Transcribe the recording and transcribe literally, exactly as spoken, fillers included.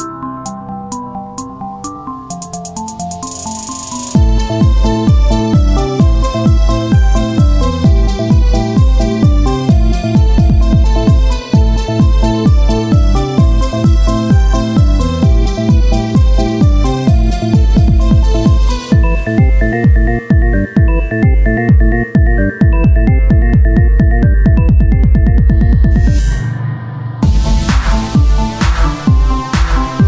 (no speech)